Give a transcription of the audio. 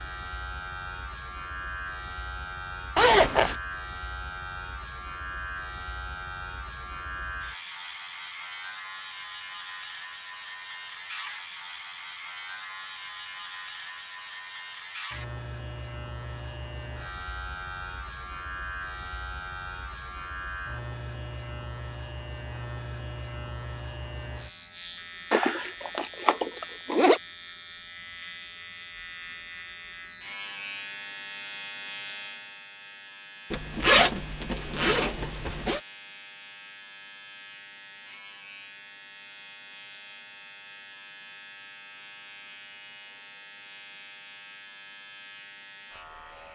(no speech)